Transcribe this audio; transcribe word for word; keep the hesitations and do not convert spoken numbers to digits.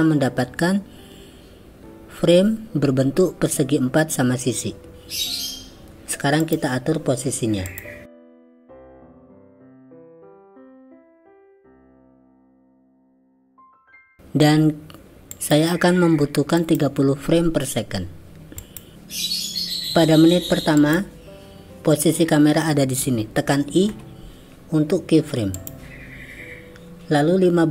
mendapatkan frame berbentuk persegi empat sama sisi. Sekarang kita atur posisinya. Dan saya akan membutuhkan tiga puluh frame per second. Pada menit pertama, posisi kamera ada di sini. Tekan I untuk keyframe. Lalu lima